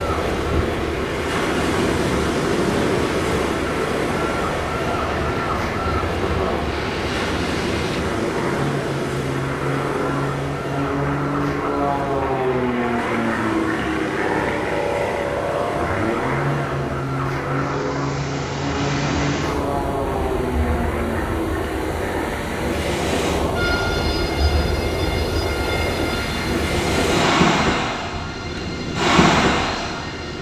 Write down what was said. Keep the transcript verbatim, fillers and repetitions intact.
(no speech)